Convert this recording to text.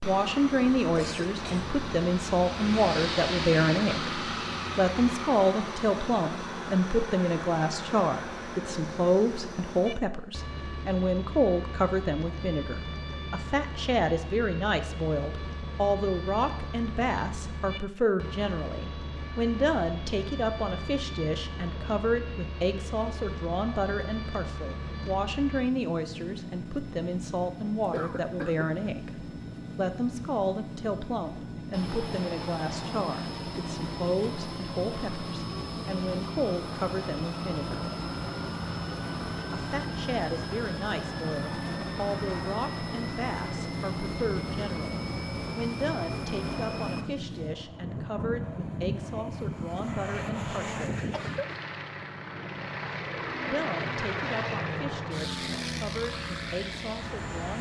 Wash and drain the oysters and put them in salt and water that will bear an egg. Let them scald till plump and put them in a glass jar with some cloves and whole peppers, and when cold, cover them with vinegar. A fat shad is very nice boiled, although rock and bass are preferred generally. When done, take it up on a fish dish and cover it with egg sauce or drawn butter and parsley. Wash and drain the oysters and put them in salt and water that will bear an egg. Let them scald till plump and put them in a glass jar with some cloves and whole peppers, and when cold, cover them with vinegar. A fat shad is very nice boiled, although rock and bass are preferred generally. When done, take it up on a fish dish and cover it with egg sauce or drawn butter and parsley. Done, take it up on a fish dish and cover it with egg sauce or drawn